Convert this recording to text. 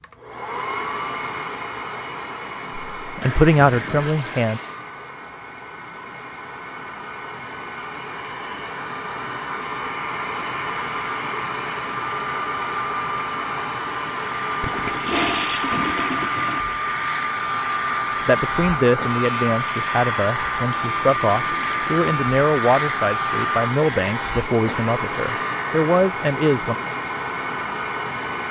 and putting out her trembling hand, that between this and the advance we had of us when she struck off, we were in the narrow waterside street by Millbank before we came up with her. There was and is one